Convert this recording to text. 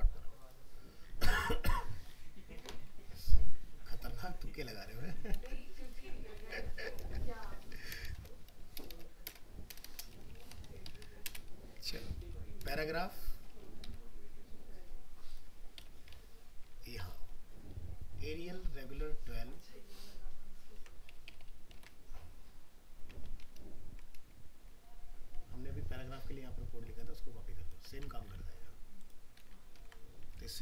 खतरनाक तुक्के लगा रहे हो। चलो पैराग्राफ यहाँ एरियल रेगुलर 12 हमने अभी पैराग्राफ के लिए यहाँ पर कोड लिखा था, उसको कॉपी कर दो, सेम काम करता है।